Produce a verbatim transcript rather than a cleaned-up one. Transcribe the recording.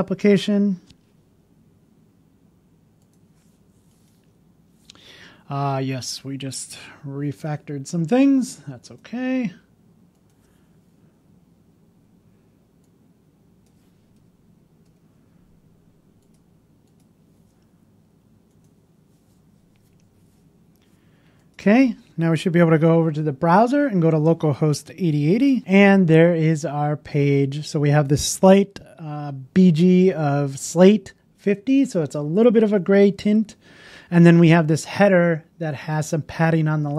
application. Ah, uh, yes, we just refactored some things. That's okay. Okay, now we should be able to go over to the browser and go to localhost eighty eighty, and there is our page. So we have this Slate uh, B G of Slate fifty, so it's a little bit of a gray tint, and then we have this header that has some padding on the left.